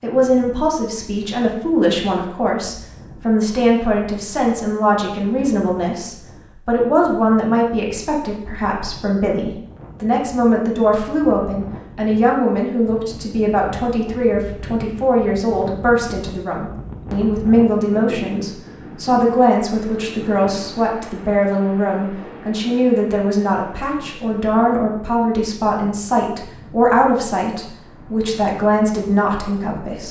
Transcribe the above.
It was an impulsive speech, and a foolish one, of course, from the standpoint of sense and logic and reasonableness, but it was one that might be expected, perhaps, from Billy. The next moment the door flew open, and a young woman who looked to be about 23 or 24 years old burst into the room. With mingled emotions, saw the glance with which the girl swept the bare little room, and she knew that there was not a patch or darn or poverty spot in sight or out of sight which that glance did not encompass.